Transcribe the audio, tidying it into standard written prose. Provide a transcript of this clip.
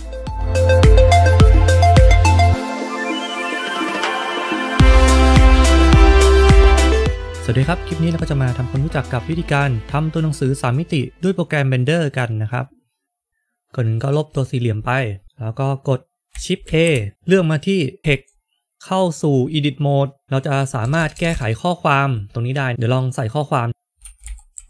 สวัสดีครับคลิปนี้เราก็จะมาทำความรู้จักกับวิธีการทำตัวหนังสือ3มิติด้วยโปรแกรม Blender กันนะครับก่อนอื่นก็ลบตัวสี่เหลี่ยมไปแล้วก็กด Shift A เลือกมาที่ Text เข้าสู่ Edit Mode เราจะสามารถแก้ไขข้อความตรงนี้ได้เดี๋ยวลองใส่ข้อความ